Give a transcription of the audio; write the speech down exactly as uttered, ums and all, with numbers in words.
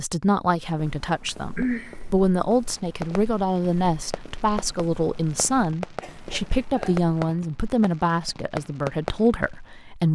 did not like having to touch them, but when the old snake had wriggled out of the nest to bask a little in the sun, she picked up the young ones and put them in a basket as the bird had told her, and